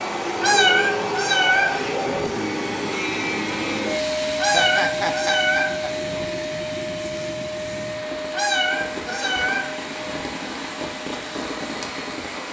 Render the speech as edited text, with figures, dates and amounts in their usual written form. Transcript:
(no speech)